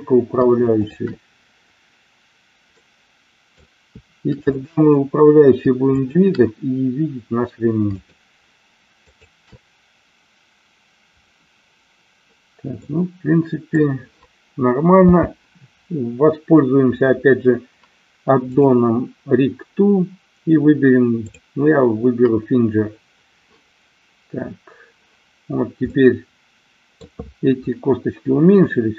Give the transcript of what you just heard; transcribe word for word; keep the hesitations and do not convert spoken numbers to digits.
управляющий. И тогда мы управляющий будем двигать и видеть наш ремень. Так, ну, в принципе, нормально. Воспользуемся опять же аддоном риг два и выберем, ну я выберу Finger. Так, вот теперь эти косточки уменьшились.